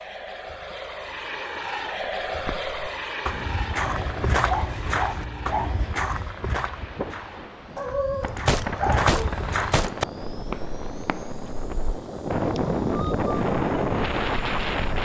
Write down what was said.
(no speech)